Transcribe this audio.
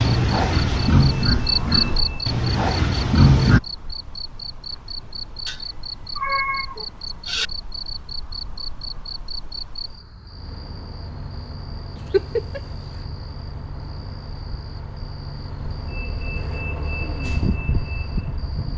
(no speech)